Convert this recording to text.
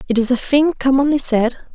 It is a thing commonly said